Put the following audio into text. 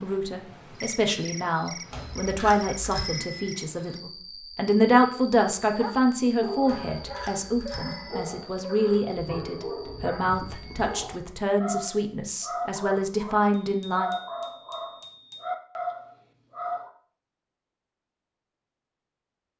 Ruta, especially now, when the twilight softened her features a little, and in the doubtful dusk I could fancy her forehead as open as it was really elevated, her mouth touched with turns of sweetness as well as defined in line.